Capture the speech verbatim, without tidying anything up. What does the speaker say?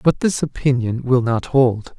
But this opinion will not hold.